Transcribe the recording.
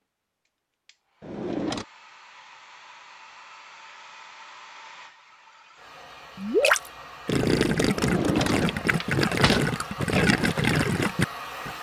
(no speech)